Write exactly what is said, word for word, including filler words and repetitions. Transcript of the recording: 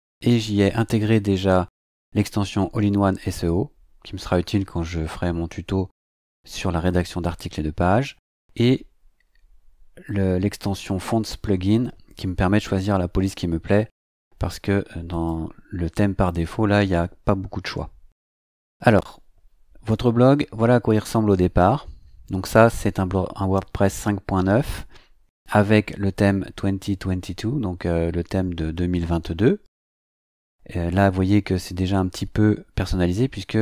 et j'y ai intégré déjà l'extension All-in-One S E O, qui me sera utile quand je ferai mon tuto sur la rédaction d'articles et de pages, et l'extension Fonts Plugin, qui me permet de choisir la police qui me plaît, parce que dans le thème par défaut, là, il n'y a pas beaucoup de choix. Alors, votre blog, voilà à quoi il ressemble au départ. Donc ça, c'est un, un WordPress cinq point neuf avec le thème deux mille vingt-deux, donc euh, le thème de deux mille vingt-deux. Euh, là, vous voyez que c'est déjà un petit peu personnalisé puisque